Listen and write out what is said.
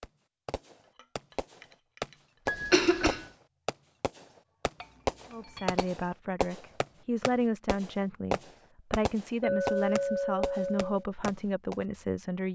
I feel sadly about Frederick. He is letting us down gently, but I can see that Mr. Lennox himself has no hope of hunting up the witnesses under